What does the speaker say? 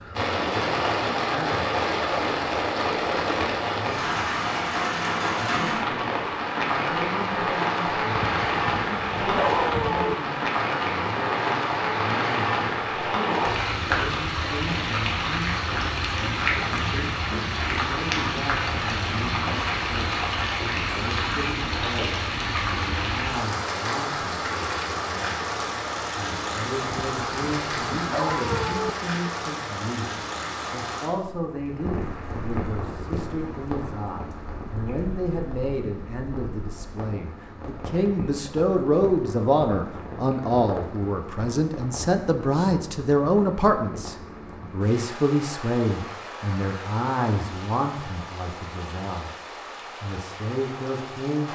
Also they knew with their sister Queen Azad. And when they had made an end of the display, the king bestowed robes of honor on all who were present and sent the brides to their own apartments, gracefully swaying and their eyes wanton like the gazelle. And the slave girl came